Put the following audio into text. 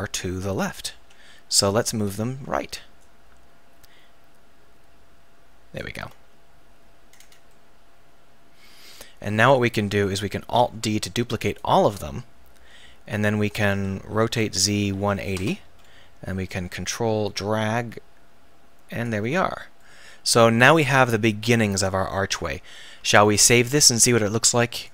are to the left. So let's move them right. There we go. And now what we can do is we can Alt-D to duplicate all of them, and then we can rotate Z 180, and we can Control-Drag, and there we are. So now we have the beginnings of our archway. Shall we save this and see what it looks like